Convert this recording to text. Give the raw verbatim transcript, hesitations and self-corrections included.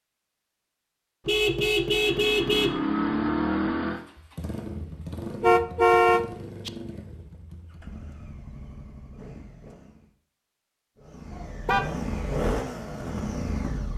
(no speech)